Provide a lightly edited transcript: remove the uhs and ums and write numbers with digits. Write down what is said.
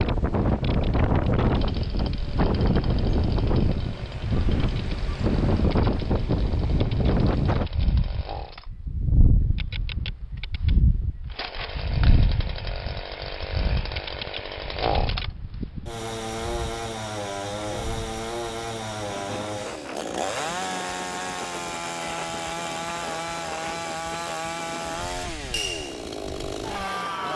(no speech)